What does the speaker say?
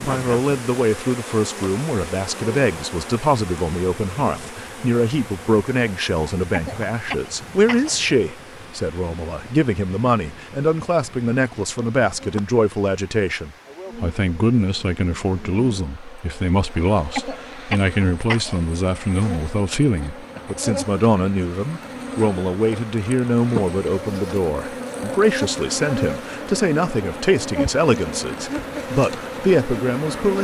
Myra led the way through the first room, where a basket of eggs was deposited on the open hearth, near a heap of broken eggshells and a bank of ashes. "Where is she?" said Romola, giving him the money, and unclasping the necklace from the basket in joyful agitation. "I thank goodness I can afford to lose them, if they must be lost, and I can replace them this afternoon without feeling it." But since Madonna knew them, Romola waited to hear no more but opened the door, and graciously sent him, to say nothing of tasting its elegances. But the epigram was